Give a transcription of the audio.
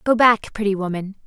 Go back, pretty woman.